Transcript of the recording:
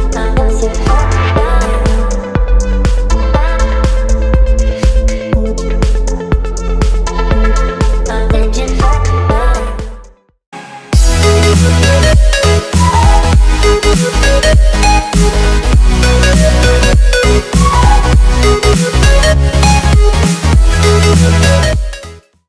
(no speech)